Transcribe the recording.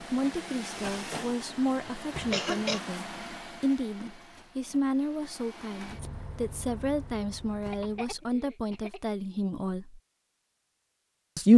Monte Cristo was more affectionate than ever. Indeed, his manner was so kind that several times Morel was on the point of telling him all.